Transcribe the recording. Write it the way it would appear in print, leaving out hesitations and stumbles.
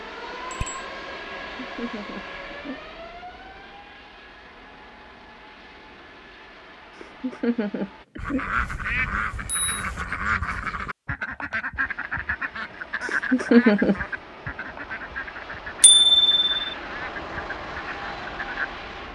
(no speech)